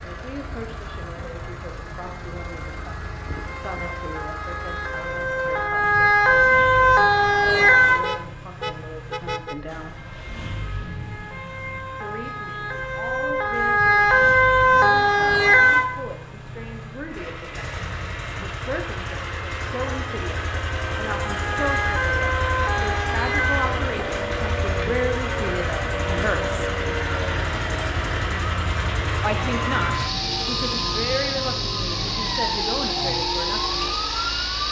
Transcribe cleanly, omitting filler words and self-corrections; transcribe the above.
We approach the scenario because across the room is a cup. It's on a table. It's like a towel or a cup. Across the room, the puck handle is looking up and down. For reason, all every poet constrains worthy of the cup. The circumstances are so insidious and often so surreal, its magical operation has been rarely treated as in verse. I think not, because it's very reluctantly that he said his own affairs were enough for me.